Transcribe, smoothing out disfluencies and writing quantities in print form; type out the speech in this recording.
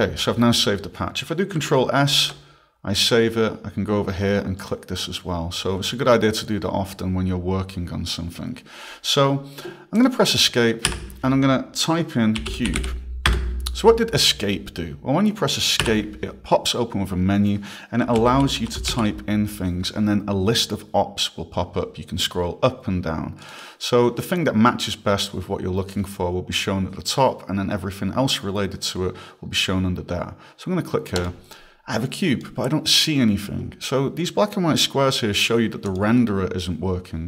Okay, so I've now saved the patch. If I do Control S, I save it, I can go over here and click this as well. So it's a good idea to do that often when you're working on something. So I'm going to press Escape and I'm going to type in cube. So what did Escape do? Well, when you press Escape, it pops open with a menu and it allows you to type in things, and then a list of ops will pop up. You can scroll up and down. So the thing that matches best with what you're looking for will be shown at the top, and then everything else related to it will be shown under there. So I'm going to click here. I have a cube, but I don't see anything. So these black and white squares here show you that the renderer isn't working.